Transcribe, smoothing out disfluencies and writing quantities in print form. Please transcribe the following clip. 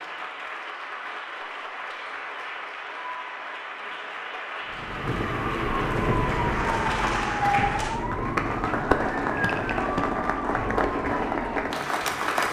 (no speech)